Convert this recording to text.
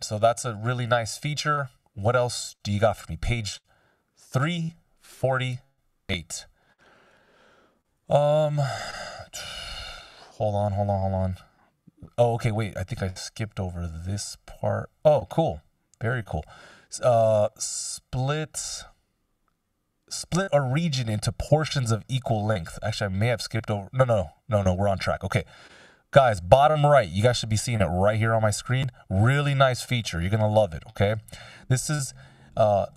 So that's a really nice feature. What else do you got for me? Page 348. Hold on. Oh, okay, wait. I think I skipped over this part. Oh, cool. Very cool. Split a region into portions of equal length. Actually, I may have skipped over. No, we're on track. Okay. Guys, bottom right, you guys should be seeing it right here on my screen. Really nice feature. You're going to love it, okay? This is